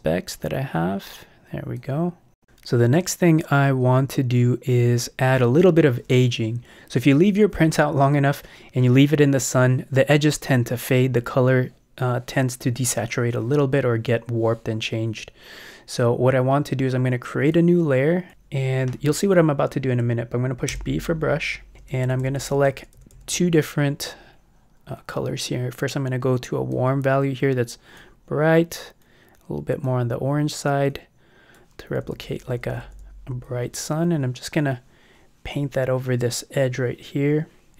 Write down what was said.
specs that I have. There we go. So the next thing I want to do is add a little bit of aging. So if you leave your printout long enough and you leave it in the sun, the edges tend to fade, the color tends to desaturate a little bit or get warped and changed. So what I want to do is I'm going to create a new layer, and you'll see what I'm about to do in a minute, but I'm going to push B for brush, and I'm going to select two different colors here. First, I'm going to go to a warm value here that's bright, a little bit more on the orange side to replicate like a bright sun, and I'm just going to paint that over this edge right here.